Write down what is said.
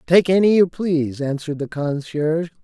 "Take any you please," answered the concierge.